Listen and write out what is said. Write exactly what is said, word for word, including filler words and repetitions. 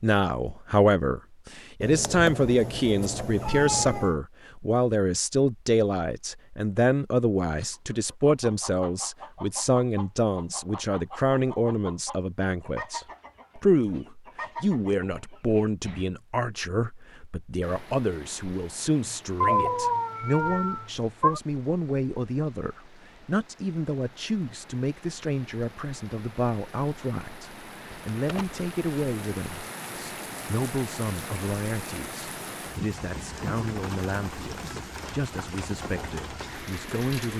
Now, however, it is time for the Achaeans to prepare supper while there is still daylight, and then otherwise to disport themselves with song and dance, which are the crowning ornaments of a banquet. True, you were not born to be an archer, but there are others who will soon string it. No one shall force me one way or the other, not even though I choose to make the stranger a present of the bow outright, and let him take it away with him. Noble son of Laertes, it is that scoundrel Melanthius, just as we suspected, who is going to